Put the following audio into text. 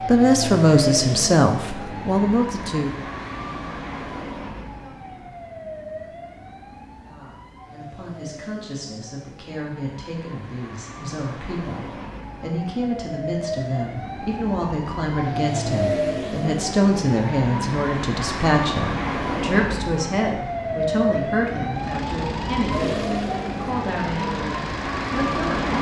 But as for Moses himself, while the multitude and upon his consciousness of the care he had taken of these, his own people, and he came into the midst of them, even while they clamored against him, and had stones in their hands in order to dispatch him, jerks to his head, which only hurt him without doing anything, called out,